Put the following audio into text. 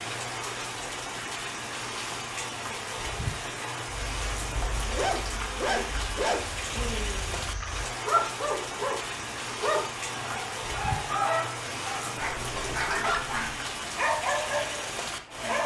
(no speech)